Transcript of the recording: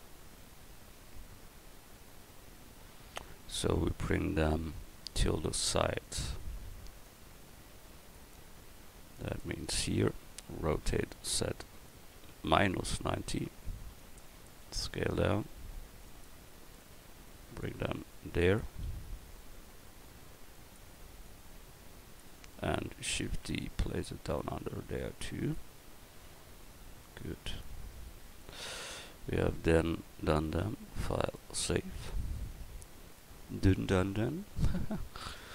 So we bring them till the side. That means here, rotate Z -90, scale down, bring them there, and Shift D, place it down under there too. Good. We have then done them. File, save. Done.